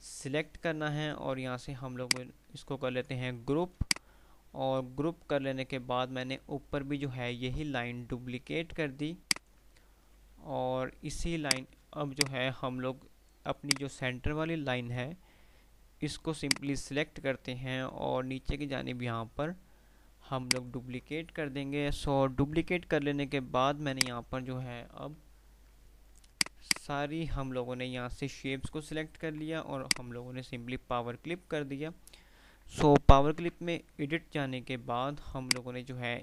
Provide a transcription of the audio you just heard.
Select करना है और यहाँ से हम लोग इसको कर लेते हैं ग्रुप, और ग्रुप कर लेने के बाद मैंने ऊपर भी जो है यही लाइन डुप्लिकेट कर दी, और इसी लाइन अब जो है हम लोग अपनी जो सेंटर वाली लाइन है इसको सिंपली सिलेक्ट करते हैं और नीचे की जानिब यहाँ पर हम लोग डुप्लिकेट कर देंगे। सो डुप्लिकेट कर लेने के बाद मैंने यहाँ पर जो है अब सारी हम लोगों ने यहाँ से शेप्स को सिलेक्ट कर लिया और हम लोगों ने सिंपली पावर क्लिप कर दिया। सो पावर क्लिप में एडिट जाने के बाद हम लोगों ने जो है